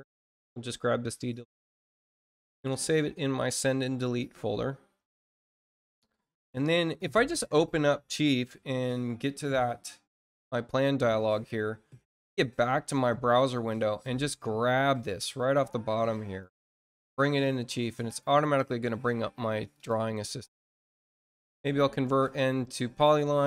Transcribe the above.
I'll just grab this D delete and we'll save it in my send and delete folder. And then if I just open up Chief and get to that, my plan dialog here, get back to my browser window and just grab this right off the bottom here, bring it into Chief, and it's automatically going to bring up my drawing assistant. Maybe I'll convert N to polyline.